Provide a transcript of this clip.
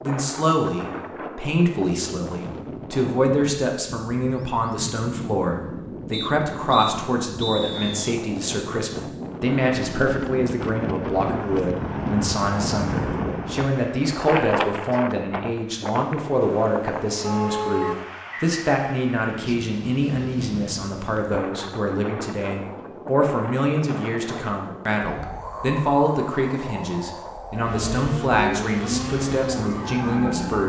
Then slowly, painfully slowly, to avoid their steps from ringing upon the stone floor, they crept across towards the door that meant safety to Sir Crispin. They matched as perfectly as the grain of a block of wood when sawn asunder, showing that these coal beds were formed at an age long before the water cut this sinuous groove. This fact need not occasion any uneasiness on the part of those who are living today, or for millions of years to come. Rattled. Then followed the creak of hinges, and on the stone flags rang the footsteps and the jingling of spurs.